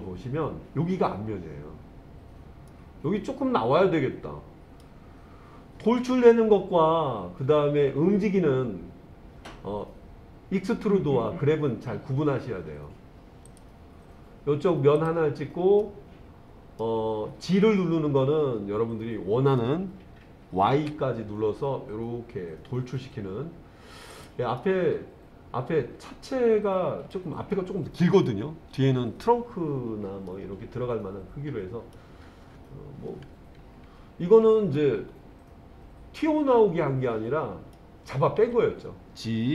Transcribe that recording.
보시면 여기가 앞면이에요. 여기 조금 나와야 되겠다. 돌출되는 것과 그 다음에 움직이는 익스트루드와 그랩은 잘 구분하셔야 돼요. 이쪽 면 하나를 찍고 G를 누르는 거는 여러분들이 원하는 Y까지 눌러서 이렇게 돌출시키는. 앞에 차체가 앞에가 조금 길거든요. 뒤에는 트렁크나 뭐 이렇게 들어갈 만한 크기로 해서 이거는 이제 튀어나오게 한 게 아니라 잡아 뺀 거였죠. G